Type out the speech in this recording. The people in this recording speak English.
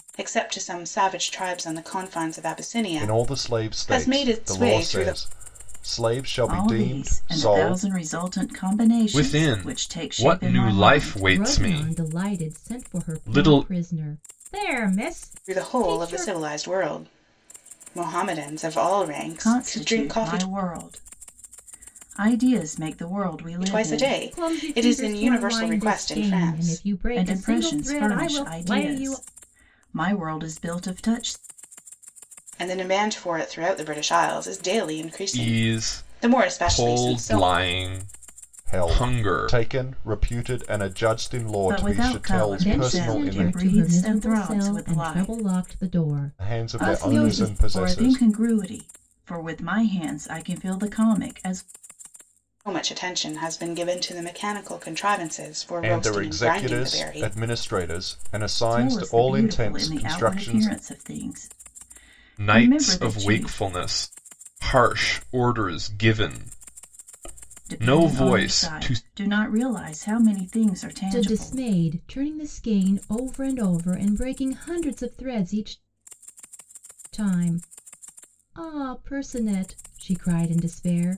except to some savage tribes on the confines of Abyssinia, in all the slave states, has made its way through the... Slaves shall be deemed, sold, 1,000 resultant combinations within which take shape what new life waits me. Delighted, sent for her little prisoner. There, miss. Through the whole of the civilized world. Mohammedans of all ranks who drink coffee world. Ideas make the world we live twice a day. It is in universal request in France. And impressions furnish ideas. My world is built of touch. And the demand for it throughout the British Isles is daily increasing. Ease, the more especially since lying, held, hunger, taken, reputed, and adjudged in law to be Chatel's personal image. Breathes and throbs with lie. Locked the door. The hands of their owners and possessors. Or of incongruity, for with my hands I can feel the comic as... So much attention has been given to the mechanical contrivances for roasting and grinding the berry. And their executors, administrators, and assigns to all intents, constructions, of things. Nights of wakefulness, harsh orders given. No voice to... Do not realize how many things are tangible. So dismayed, turning the skein over and over and breaking hundreds of threads each time. Ah, Percinet, she cried in despair.